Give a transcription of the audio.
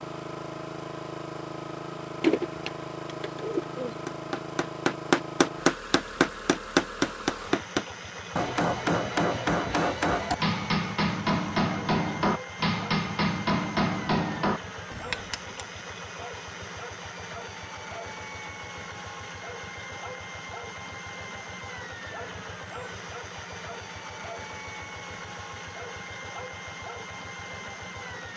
(no speech)